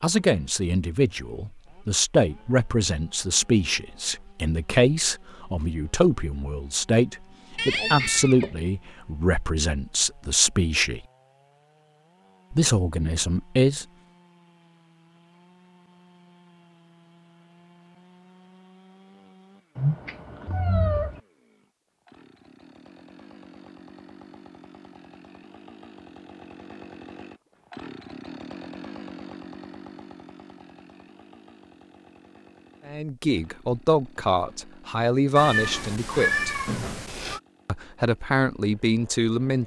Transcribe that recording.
As against the individual, the state represents the species. In the case of a utopian world state, it absolutely represents the species. This organism is and gig or dog cart, highly varnished and equipped, had apparently been to lament